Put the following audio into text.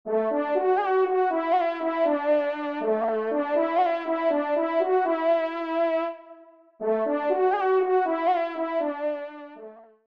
(no speech)